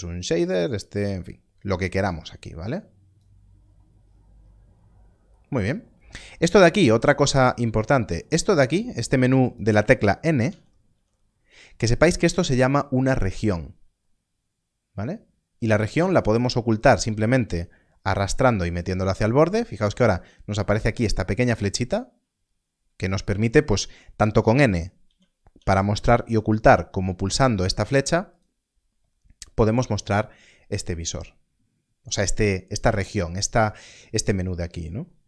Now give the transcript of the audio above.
un shader, en fin, lo que queramos aquí, ¿vale? Muy bien. Esto de aquí, otra cosa importante. Esto de aquí, este menú de la tecla N, que sepáis que esto se llama una región, ¿vale? Y la región la podemos ocultar simplemente arrastrando y metiéndola hacia el borde. Fijaos que ahora nos aparece aquí esta pequeña flechita que nos permite, pues, tanto con N para mostrar y ocultar como pulsando esta flecha, podemos mostrar este visor. O sea, esta región, este menú de aquí, ¿no?